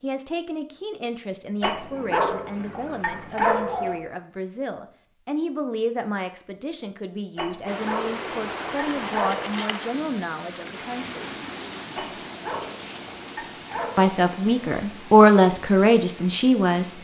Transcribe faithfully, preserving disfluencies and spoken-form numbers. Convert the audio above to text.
He has taken a keen interest in the exploration and development of the interior of Brazil, and he believed that my expedition could be used as a means towards spreading abroad a more general knowledge of the country. Myself weaker or less courageous than she was,